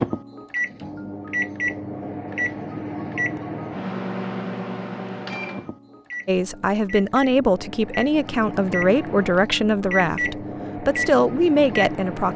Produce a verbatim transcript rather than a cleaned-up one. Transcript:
I have been unable to keep any account of the rate or direction of the raft, but still we may get an approximate